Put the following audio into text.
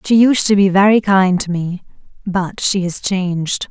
She used to be very kind to me, but she has changed.